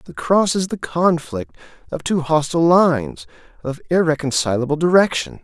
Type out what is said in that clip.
The cross is the conflict of two hostile lines, of irreconcilable direction.